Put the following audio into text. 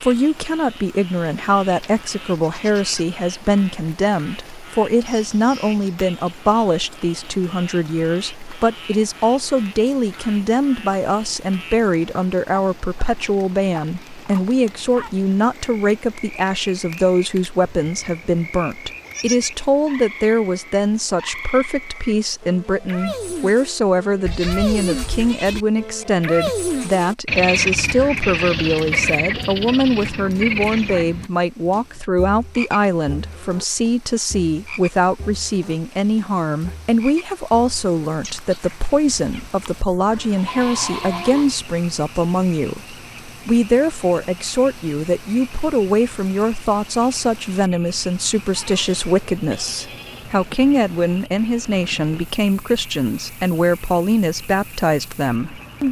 For you cannot be ignorant how that execrable heresy has been condemned, for it has not only been abolished these 200 years, but it is also daily condemned by us and buried under our perpetual ban, and we exhort you not to rake up the ashes of those whose weapons have been burnt. It is told that there was then such perfect peace in Britain, wheresoever the dominion of King Edwin extended, that, as is still proverbially said, a woman with her newborn babe might walk throughout the island from sea to sea without receiving any harm. And we have also learnt that the poison of the Pelagian heresy again springs up among you. We therefore exhort you that you put away from your thoughts all such venomous and superstitious wickedness. How King Edwin and his nation became Christians, and where Paulinus baptized them.